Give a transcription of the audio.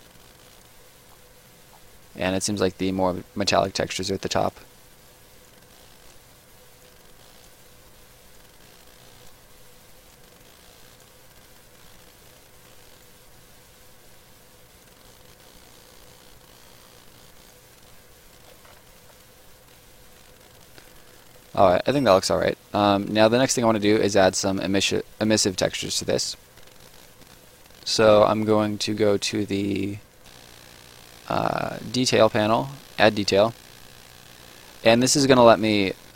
And it seems like the more metallic textures are at the top. Alright, I think that looks alright. Now the next thing I want to do is add some emissive textures to this. So I'm going to go to the detail panel, add detail, and this is going to let me